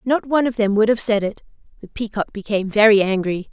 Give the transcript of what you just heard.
Not one of them would have said it. The peacock became very angry.